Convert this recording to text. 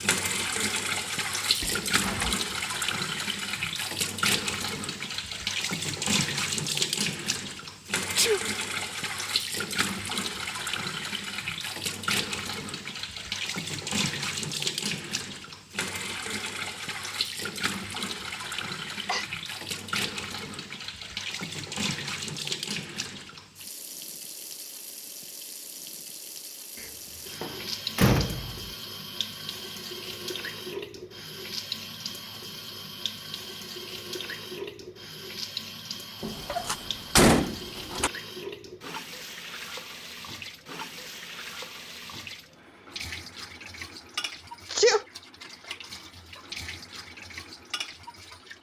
(no speech)